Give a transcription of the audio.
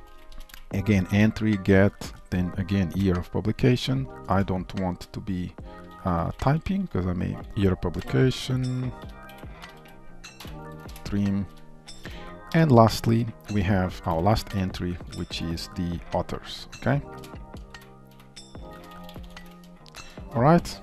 again entry get, then again year of publication. I don't want to be typing because I mean year of publication, trim, and lastly we have our last entry, which is the authors. Okay, all right.